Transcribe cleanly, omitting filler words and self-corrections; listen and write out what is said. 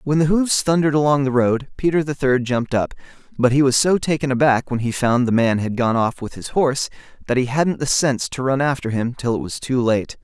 When the hooves thundered along the road, Peter III jumped up, but he was so taken aback when he found the man had gone off with his horse that he hadn't the sense to run after him till it was too late.